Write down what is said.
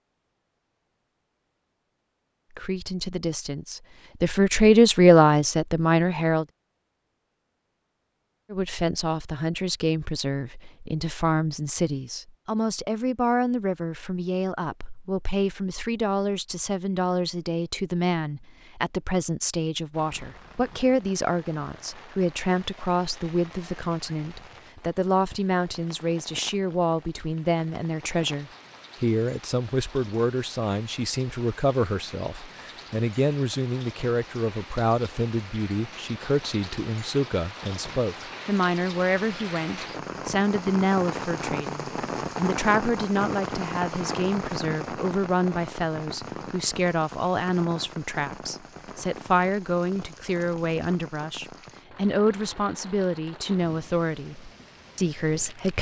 creaked into the distance. The fur traders realized that the minor Harold would fence off the hunters' game preserve into farms and cities. Almost every bar on the river from Yale up will pay from $3 to $7 a day to the man at the present stage of water. What cared these Argonauts, who had tramped across the width of the continent, that the lofty mountains raised a sheer wall between them and their treasure? Here, at some whispered word or sign, she seemed to recover herself, and again resuming the character of a proud, offended beauty, she curtsied to Umsuka and spoke. The miner, wherever he went, sounded the knell of fur trading, and the trapper did not like to have his game preserve overrun by fellows who scared off all animals from traps, set fire going to clear away underbrush, and owed responsibility to no authority. Seekers had